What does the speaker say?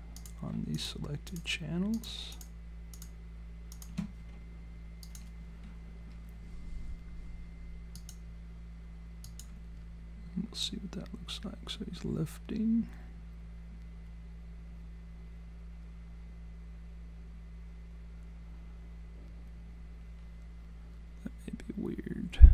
on these selected channels. We'll see what that looks like. So he's lifting.